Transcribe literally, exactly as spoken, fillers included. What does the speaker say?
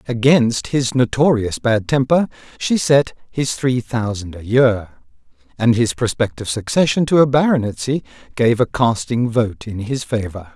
Against his notorious bad temper, she set his three thousand a year, and his prospective succession to a baronetcy gave a casting vote in his favour.